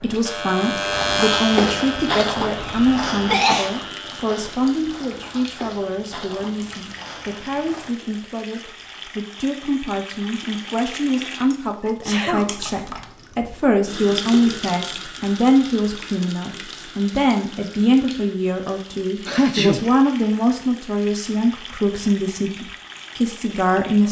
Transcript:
It was found that only 3 Tibets were unaccounted for, corresponding to the 3 travelers who were missing. The carriage, which included with 2 compartments in question, was uncoupled and side-tracked. At first he was only theft, and then he was criminal, and then, at the end of a year or 2, he was one of the most notorious young crooks in the city. His cigar in a